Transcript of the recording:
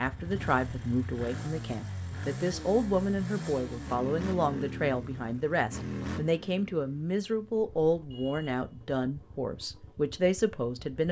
after the tribe had moved away from the camp, that this old woman and her boy were following along the trail behind the rest, when they came to a miserable old worn out dun horse, which they supposed had been